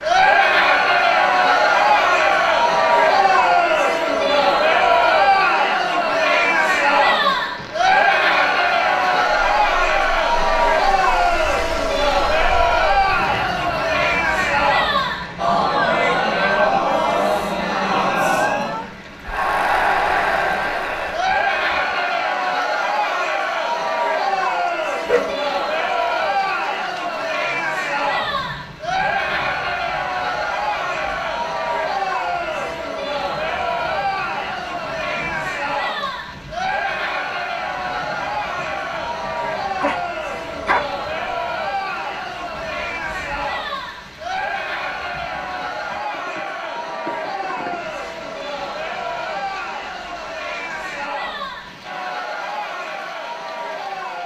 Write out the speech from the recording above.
(no speech)